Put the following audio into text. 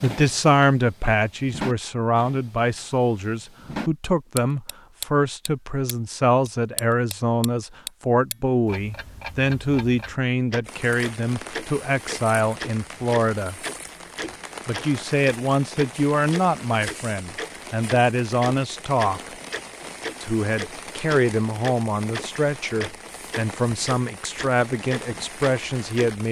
The disarmed Apaches were surrounded by soldiers who took them first to prison cells at Arizona's Fort Bowie, then to the train that carried them to exile in Florida. But you say at once that you are not my friend, and that is honest talk. Who had carried him home on the stretcher, and from some extravagant expressions he had made